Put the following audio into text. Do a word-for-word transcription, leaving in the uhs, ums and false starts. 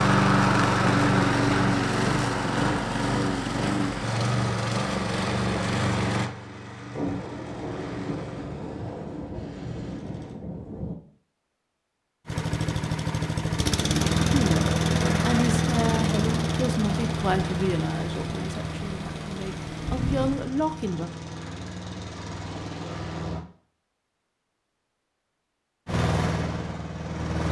To realise what was actually happening. Oh, young Lockender.